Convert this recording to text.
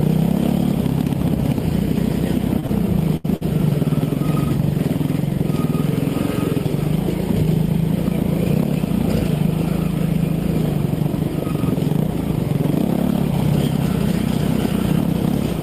(no speech)